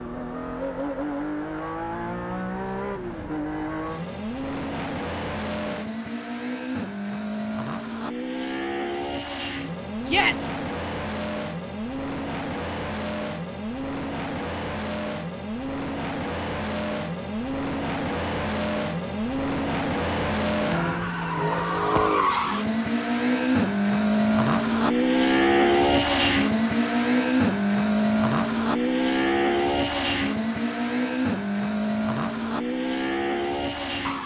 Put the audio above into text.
Yes!